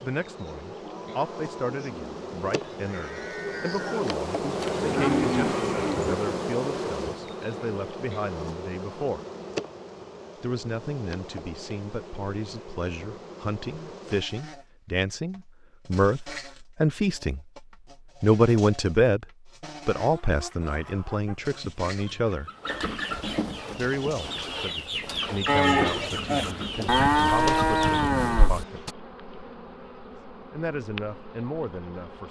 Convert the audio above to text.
The next morning, off they started again, bright and early, and before long, they came to just another field of stones as they left behind them the day before. There was nothing then to be seen but parties of pleasure, hunting, fishing, dancing, mirth, and feasting. Nobody went to bed, but all passed the night in playing tricks upon each other. Very well, said the king, and he counted out the 200 pence and pocket. And that is enough, and more than enough, for